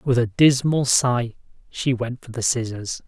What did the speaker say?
With a dismal sigh, she went for the scissors.